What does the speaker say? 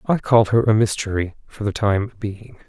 I call her a mystery for the time being.